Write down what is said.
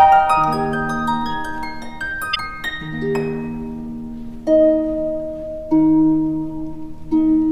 (no speech)